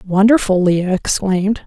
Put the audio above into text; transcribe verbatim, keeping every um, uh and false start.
"Wonderful!" Leah exclaimed.